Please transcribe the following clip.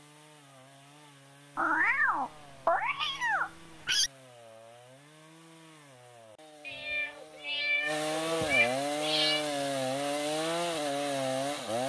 (no speech)